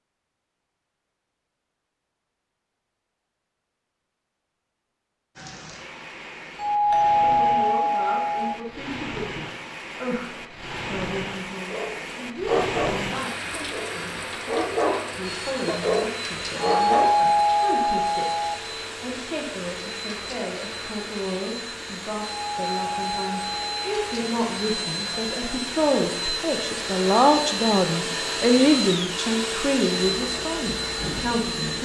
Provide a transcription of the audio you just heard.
Perched a large garden and lived in it tranquilly with his friends.